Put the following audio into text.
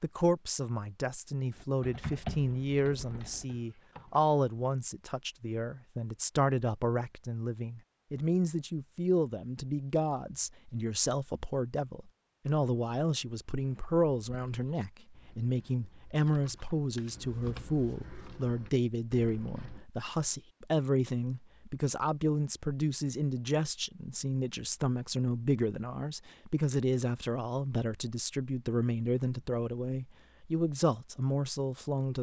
The corpse of my destiny floated 15 years on the sea. All at once it touched the earth, and it started up erect and living. It means that you feel them to be gods, and yourself a poor devil. And all the while she was putting pearls round her neck, and making amorous poses to her fool, Lord David Dirry-Moir, the hussy. Everything, because opulence produces indigestion, seeing that your stomachs are no bigger than ours, because it is, after all, better to distribute the remainder than to throw it away. You exult, a morsel flung to